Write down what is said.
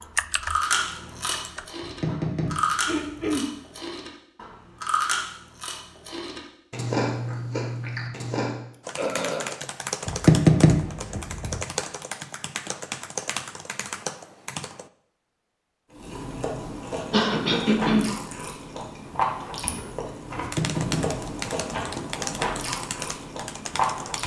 (no speech)